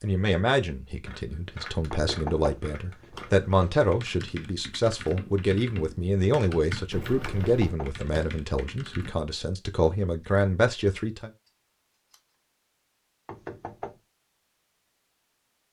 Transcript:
And you may imagine, he continued, his tone passing into light banter, that Montero, should he be successful, would get even with me in the only way such a brute can get even with a man of intelligence who condescends to call him a gran bestia 3 times.